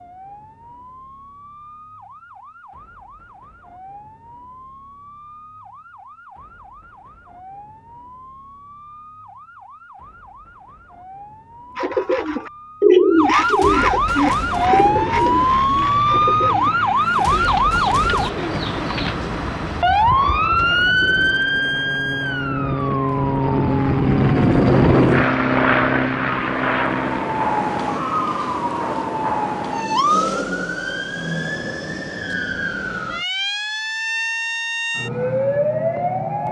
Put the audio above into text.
(no speech)